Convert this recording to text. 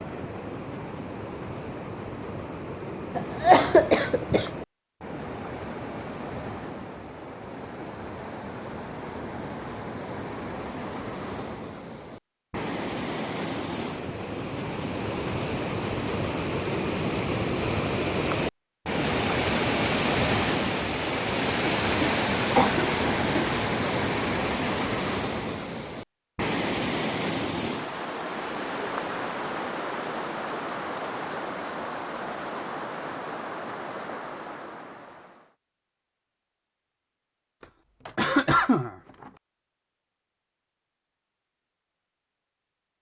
(no speech)